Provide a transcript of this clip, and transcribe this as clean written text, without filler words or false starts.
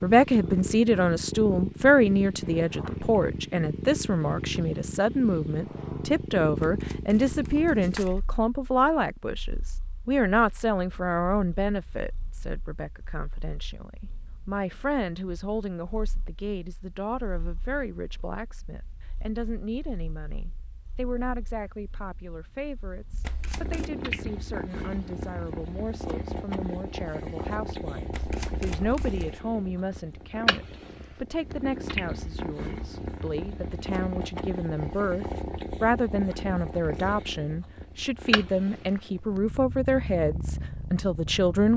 Rebecca had been seated on a stool very near to the edge of the porch, and at this remark she made a sudden movement, tipped over, and disappeared into a clump of lilac bushes. "We are not selling for our own benefit," said Rebecca confidentially. "My friend who is holding the horse at the gate is the daughter of a very rich blacksmith, and doesn't need any money." They were not exactly popular favorites, but they did receive certain undesirable morsels from the more charitable housewives. "If there's nobody at home you mustn't count it, but take the next house as yours. Believe that the town which had given them birth, rather than the town of their adoption, should feed them and keep a roof over their heads until the children